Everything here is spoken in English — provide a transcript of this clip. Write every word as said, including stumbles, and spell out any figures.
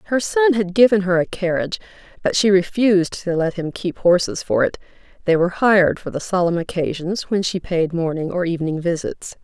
Her son had given her a carriage, but she refused to let him keep horses for it. They were hired for the solemn occasions when she paid morning or evening visits.